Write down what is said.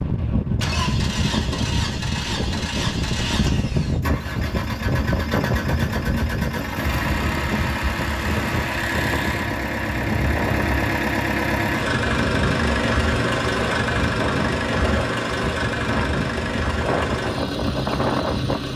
(no speech)